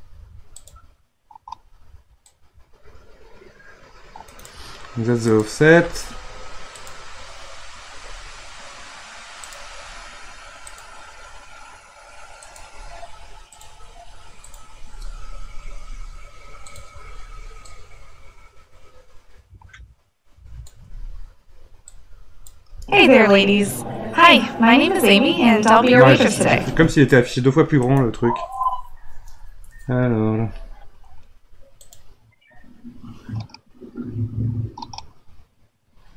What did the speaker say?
Vous êtes offset. Hey there, ladies. Hi, my name is Amy, and I'll be your waitress today. C'est comme s'il était affiché 2 fois plus grand le truc. Alors.